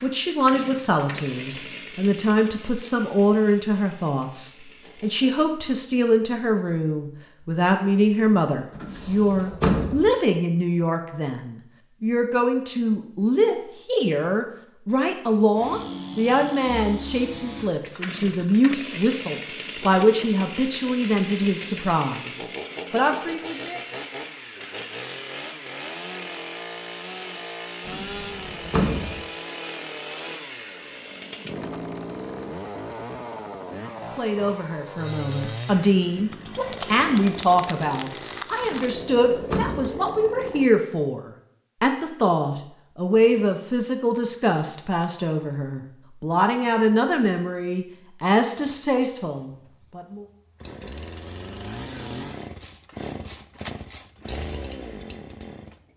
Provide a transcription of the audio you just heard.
What she wanted was solitude, and the time to put some order into her thoughts, and she hoped to steal into her room without meeting her mother. "You're living in New York, then? You're going to live here right along?" The young man shaped his lips into the mute whistle by which he habitually vented his surprise. "But I'm free for good." Played over her for a moment. "Undine, what can we talk about? I understood that was what we were here for." At the thought, a wave of physical disgust passed over her, blotting out another memory as distasteful, but more.